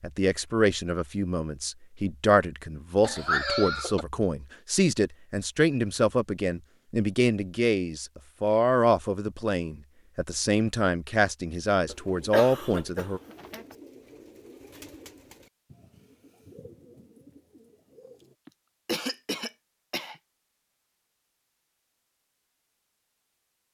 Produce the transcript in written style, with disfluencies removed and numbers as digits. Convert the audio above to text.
At the expiration of a few moments, he darted convulsively toward the silver coin, seized it, and straightened himself up again, and began to gaze far off over the plain, at the same time casting his eyes towards all points of the horizon.